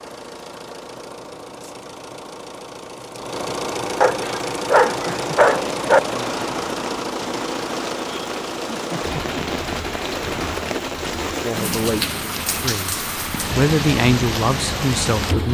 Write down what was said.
Whether the angel loves himself with